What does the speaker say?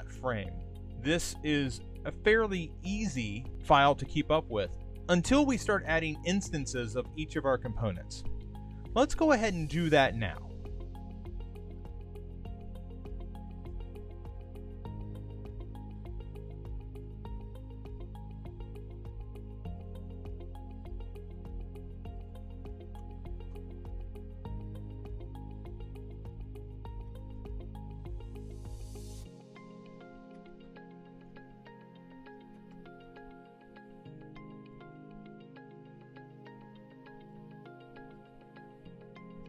frame. This is a fairly easy file to keep up with until we start adding instances of each of our components. Let's go ahead and do that now.